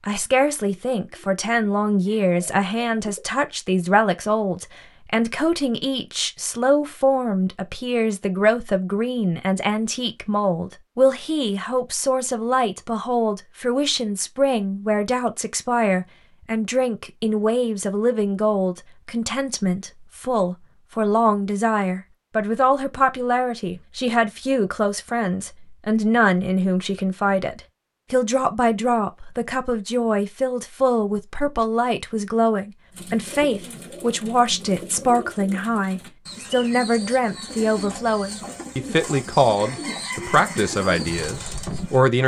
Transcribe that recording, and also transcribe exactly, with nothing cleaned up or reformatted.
I scarcely think for ten long years a hand has touched these relics old, and coating each, slow-formed, appears the growth of green and antique mould. Will he, hope's source of light, behold fruition spring where doubts expire, and drink in waves of living gold contentment full for long desire? But with all her popularity, she had few close friends, and none in whom she confided. Till drop by drop the cup of joy filled full with purple light was glowing, and faith, which washed it sparkling high, still never dreamt the overflowing. He fitly called the practice of ideas, or the